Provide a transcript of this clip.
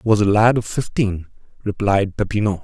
was a lad of 15, replied Peppino.